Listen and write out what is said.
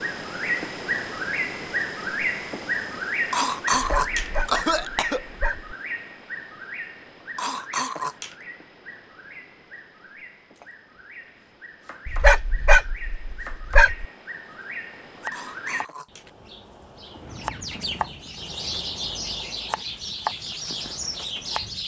(no speech)